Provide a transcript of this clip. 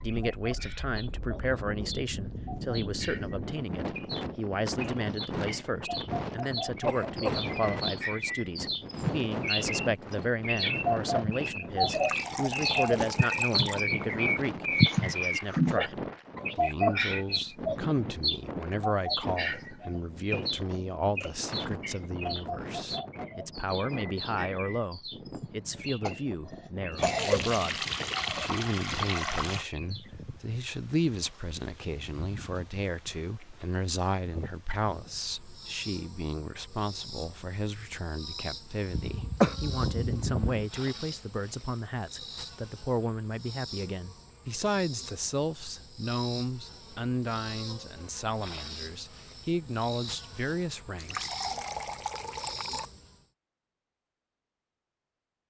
deeming it waste of time to prepare for any station till he was certain of obtaining it, he wisely demanded the place first, and then set to work to become qualified for its duties, being, I suspect, the very man, or some relation of his, who is recorded as not knowing whether he could read Greek, as he has never tried. The angels come to me whenever I call, and reveal to me all the secrets of the universe. Its power may be high or low, its field of view narrow or broad. To even obtain permission, that he should leave his prison occasionally for a day or two, and reside in her palace, she being responsible for his return to captivity. He wanted in some way to replace the birds upon the hats, that the poor woman might be happy again. Besides the sylphs, gnomes, undines, and salamanders, he acknowledged various ranks,